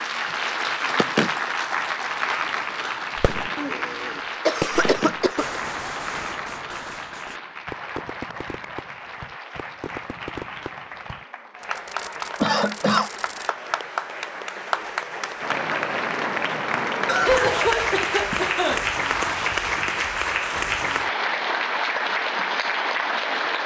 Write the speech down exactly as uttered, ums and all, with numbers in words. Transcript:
(no speech)